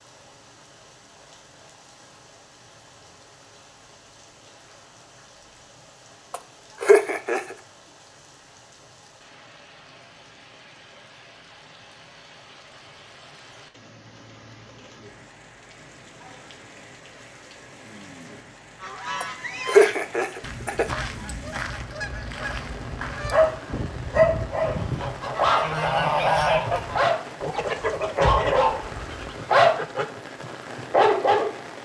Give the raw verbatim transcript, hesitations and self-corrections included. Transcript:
(no speech)